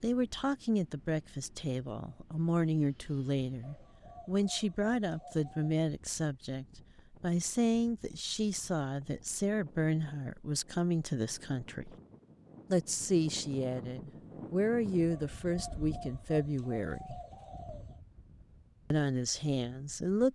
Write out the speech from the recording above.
They were talking at the breakfast table a morning or two later, when she brought up the dramatic subject by saying that she saw that Sarah Bernhardt was coming to this country. "Let's see," she added, "where are you the first week in February?" On his hands and looked